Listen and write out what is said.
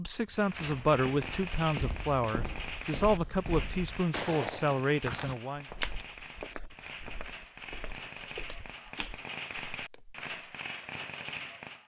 6 ounces of butter with 2 pounds of flour. Dissolve a couple of teaspoonsful of saleratus in a wine.